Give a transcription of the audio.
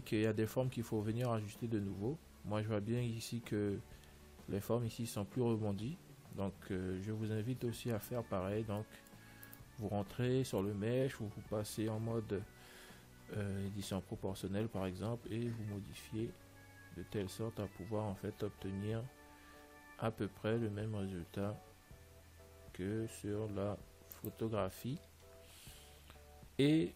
qu'il y a des formes qu'il faut venir ajuster de nouveau. Moi je vois bien ici que les formes ici sont plus rebondies, donc je vous invite aussi à faire pareil. Donc vous rentrez sur le mesh ou vous passez en mode édition proportionnelle par exemple, et vous modifiez de telle sorte à pouvoir en fait obtenir à peu près le même résultat que sur la photographie. Et